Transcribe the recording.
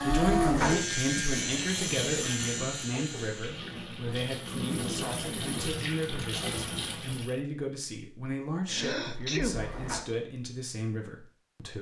The towing company came to an anchor together in the above-named river, where they had cleaned, salted, and taken their provisions, and were ready to go to sea, when a large ship appeared in sight and stood into the same river.